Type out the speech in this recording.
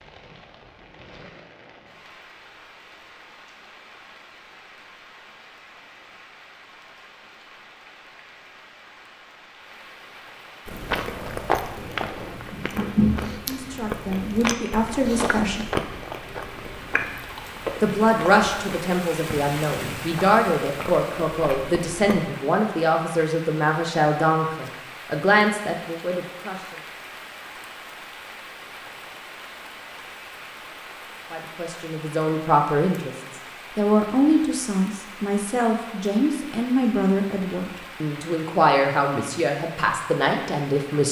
Instruct them would be after discussion. The blood rushed to the temples of the unknown. He darted at poor Coco, the descendant of one of the officers of the Maréchal d'Ancre, a glance that would have crushed him. By the question of his own proper interests. There were only 2 sons, myself, James, and my brother Edward. To inquire how Monsieur had passed the night, and if Monsieur